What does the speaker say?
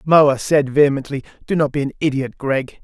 Moa said vehemently, "Do not be an idiot, Greg.